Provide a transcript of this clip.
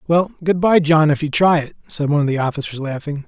"Well, goodbye, John, if you try it," said one of the officers, laughing.